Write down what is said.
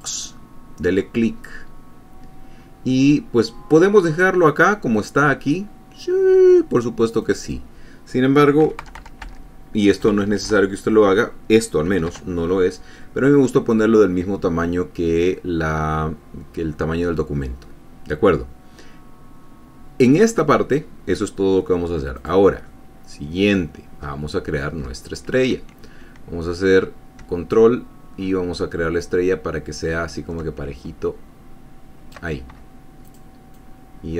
Dele clic. Y pues podemos dejarlo acá como está aquí. Sí, por supuesto que sí. Sin embargo, y esto no es necesario que usted lo haga, esto al menos no lo es, pero a mí me gusta ponerlo del mismo tamaño que el tamaño del documento. ¿De acuerdo? En esta parte, eso es todo lo que vamos a hacer. Ahora, siguiente, vamos a crear nuestra estrella. Vamos a hacer control y vamos a crear la estrella para que sea así como que parejito ahí. Y